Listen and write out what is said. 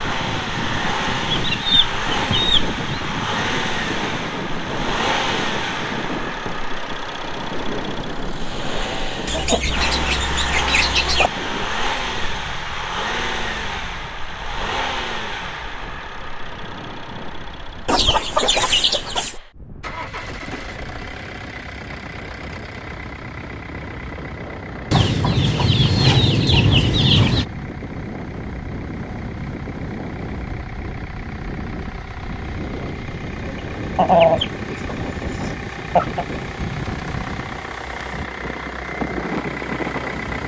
(no speech)